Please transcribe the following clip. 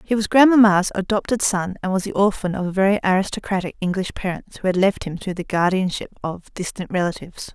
He was Grandma Ma's adopted son and was the orphan of very aristocratic English parents who had left him through the guardianship of distant relatives.